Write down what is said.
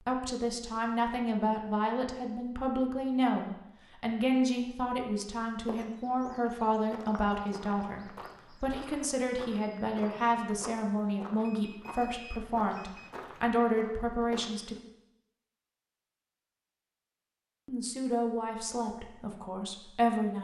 Up to this time, nothing about Violet had been publicly known, and Genji thought it was time to inform her father about his daughter. But he considered he had better have the ceremony of Mogi first performed, and ordered preparations to. The pseudo-wife slept, of course, every night.